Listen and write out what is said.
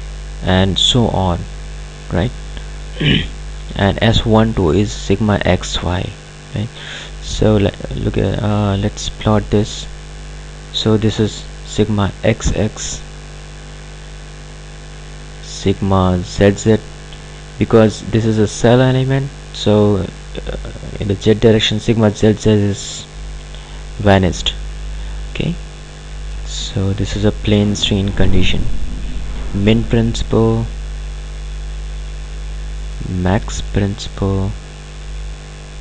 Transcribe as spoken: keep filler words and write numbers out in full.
and so on, right? And S one two is sigma xy, right? So let, look at uh, let's plot this. So this is sigma xx, sigma zz, because this is a cell element, so uh, in the z direction sigma zz is vanished. Okay, so this is a plane strain condition. Min principal, max principal,